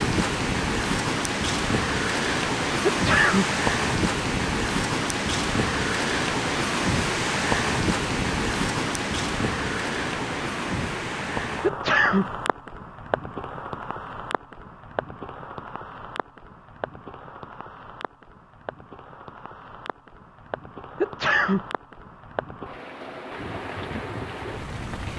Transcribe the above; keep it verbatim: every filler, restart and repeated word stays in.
(no speech)